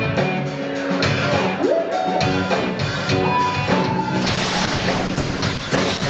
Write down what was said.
(no speech)